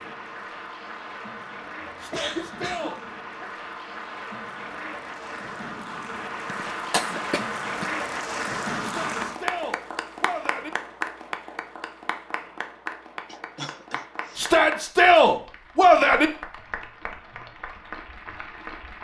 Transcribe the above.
Stand still. Stand still! Well then!